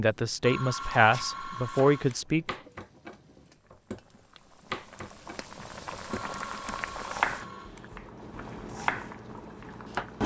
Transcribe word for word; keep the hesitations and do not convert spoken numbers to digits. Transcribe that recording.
that the state must pass before he could speak?